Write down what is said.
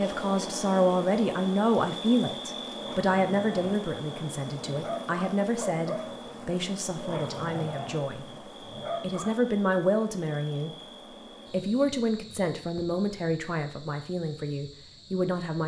I have caused sorrow already. I know, I feel it. But I have never deliberately consented to it. I have never said, they shall suffer that I may have joy. It has never been my will to marry you. If you were to win consent from the momentary triumph of my feeling for you, you would not have my